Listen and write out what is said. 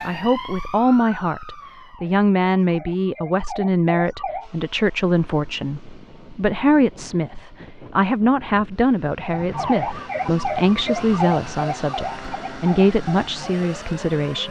I hope with all my heart the young man may be a Weston in merit and a Churchill in fortune. But Harriet Smith, I have not half done about Harriet Smith, most anxiously zealous on the subject, and gave it much serious consideration.